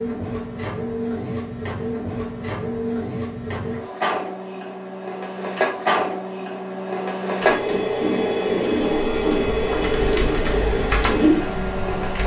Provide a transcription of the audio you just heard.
(no speech)